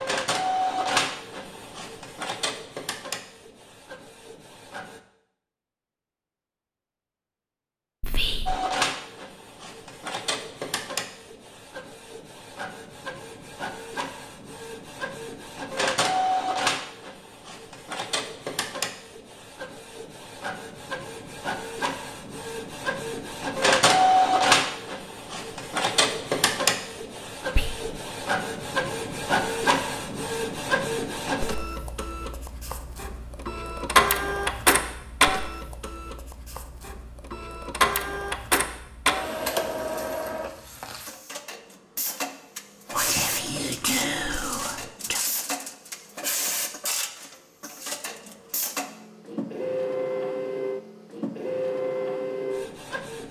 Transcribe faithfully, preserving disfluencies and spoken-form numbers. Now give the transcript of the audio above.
(no speech)